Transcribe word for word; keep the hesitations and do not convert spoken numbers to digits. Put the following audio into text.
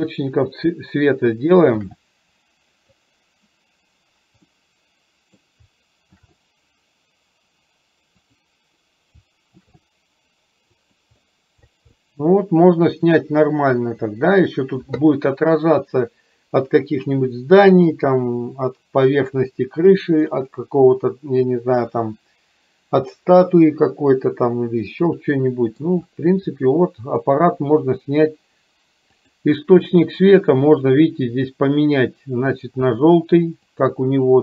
источников света сделаем. Вот можно снять нормально тогда. Еще тут будет отражаться от каких-нибудь зданий, там, от поверхности крыши, от какого-то, я не знаю, там, от статуи какой-то там или еще что-нибудь. Ну, в принципе, вот аппарат можно снять. Источник света можно, видите, здесь поменять, значит, на желтый, как у него.